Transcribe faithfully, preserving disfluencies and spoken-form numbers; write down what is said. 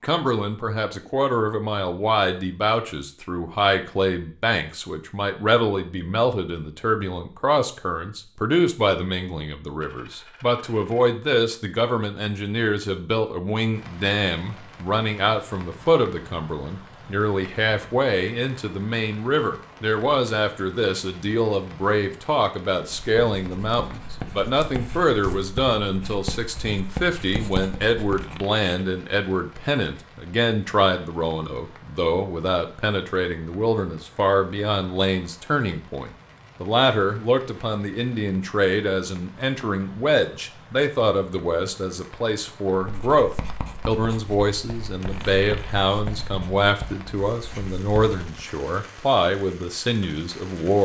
Cumberland, perhaps a quarter of a mile wide, debouches through high clay banks which might readily be melted in the turbulent cross-currents produced by the mingling of the rivers. But to avoid this, the government engineers have built a wing dam running out from the foot of the Cumberland, nearly halfway into the main river. There was, after this, a deal of brave talk about scaling the mountains, but nothing further was done until sixteen fifty, when Edward Bland and Edward Pennant again tried the Roanoke, though without penetrating the wilderness far beyond Lane's turning point. The latter looked upon the Indian trade as an entering wedge. They thought of the West as a place for growth. Children's voices and the bay of hounds come wafted to us from the northern shore, ply with the sinews of war.